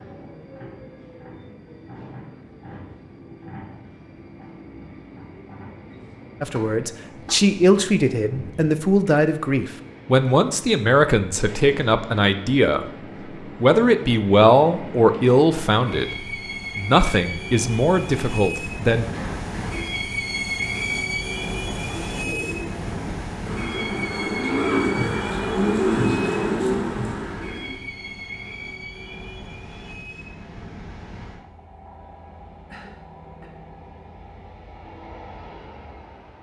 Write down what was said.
Afterwards, she ill-treated him, and the fool died of grief. When once the Americans have taken up an idea, whether it be well or ill-founded, nothing is more difficult than